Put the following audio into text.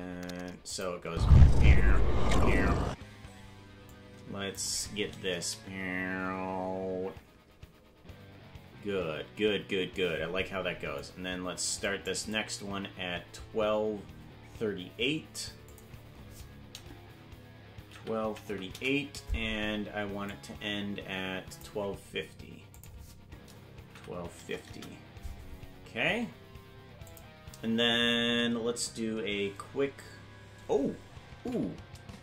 And so it goes. Let's get this. Good. I like how that goes. And then let's start this next one at 1238. 1238, and I want it to end at 1250. 1250. Okay. And then let's do a quick... Oh! Ooh!